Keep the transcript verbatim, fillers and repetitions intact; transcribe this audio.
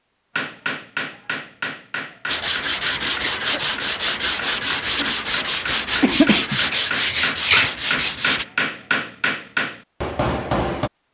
(no speech)